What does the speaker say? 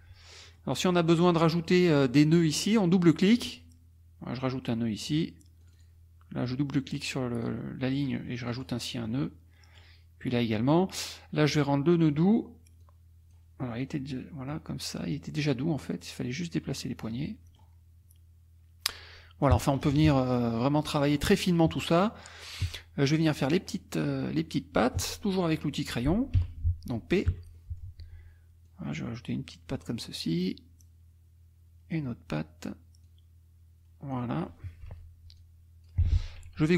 Alors si on a besoin de rajouter des nœuds ici, on double-clique. Je rajoute un nœud ici. Là je double-clique sur la ligne et je rajoute ainsi un nœud. Puis là également. Là je vais rendre le nœud doux. Alors, il était déjà, voilà, comme ça, il était déjà doux en fait, il fallait juste déplacer les poignées. Voilà, enfin on peut venir vraiment travailler très finement tout ça. Je vais venir faire les petites pattes, toujours avec l'outil crayon, donc P. Voilà, je vais rajouter une petite patte comme ceci, une autre patte, voilà.